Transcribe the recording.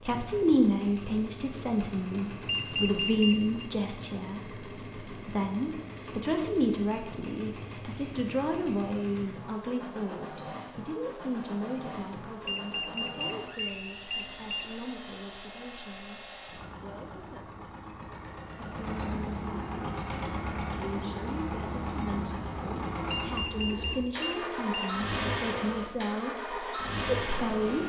Captain Nemo finished his sentence with a vehement gesture. Then, addressing me directly, as if to drive away the ugly thought, he didn't seem to notice my presence and began a series of astronomical observations. Well, Professor, the captain was finishing his sentence, I said to myself, but Harry,